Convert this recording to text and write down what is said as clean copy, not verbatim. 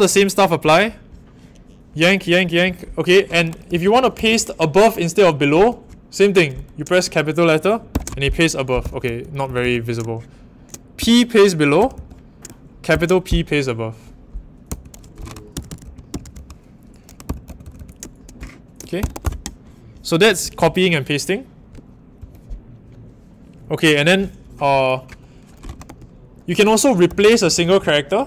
The same stuff apply. Yank, yank, yank. Okay, and if you want to paste above instead of below, same thing. You press capital letter and it pastes above. Okay, not very visible. P paste below, capital P paste above. Okay, so that's copying and pasting. Okay, and then you can also replace a single character.